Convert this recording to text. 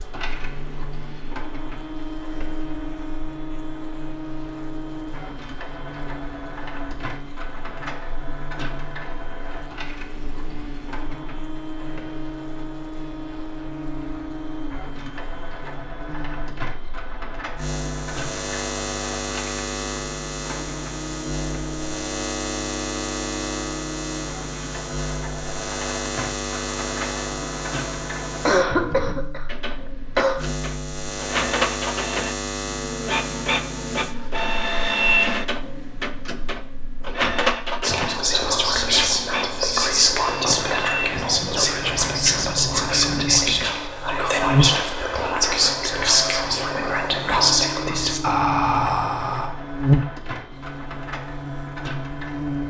(no speech)